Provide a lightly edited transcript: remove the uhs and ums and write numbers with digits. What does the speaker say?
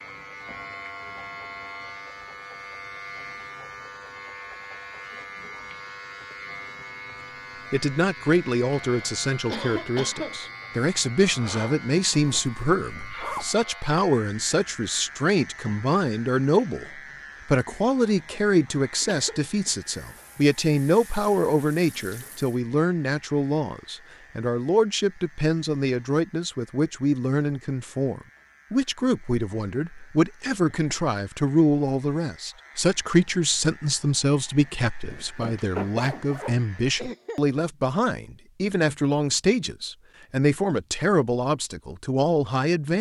It did not greatly alter its essential characteristics. Their exhibitions of it may seem superb. Such power and such restraint combined are noble. But a quality carried to excess defeats itself. We attain no power over nature till we learn natural laws, and our lordship depends on the adroitness with which we learn and conform. Which group, we'd have wondered, would ever contrive to rule all the rest? Such creatures sentence themselves to be captives by their lack of ambition. Left behind, even after long stages, and they form a terrible obstacle to all high advance.